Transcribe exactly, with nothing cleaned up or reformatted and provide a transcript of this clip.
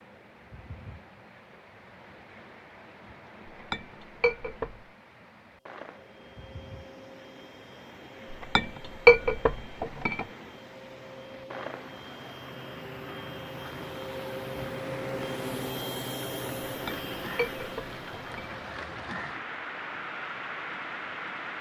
(no speech)